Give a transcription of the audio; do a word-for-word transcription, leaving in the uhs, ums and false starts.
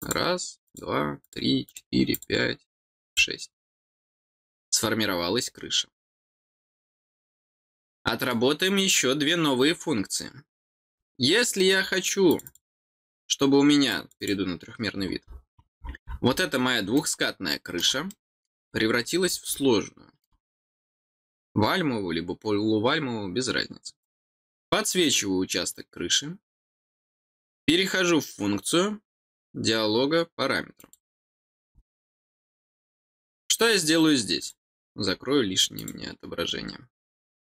Раз, два, три, четыре, пять, шесть. Сформировалась крыша. Отработаем еще две новые функции. Если я хочу, чтобы у меня, перейду на трехмерный вид, вот эта моя двухскатная крыша превратилась в сложную. Вальмовую, либо полувальмовую, без разницы. Подсвечиваю участок крыши. Перехожу в функцию диалога параметров. Что я сделаю здесь? Закрою лишнее мне отображение.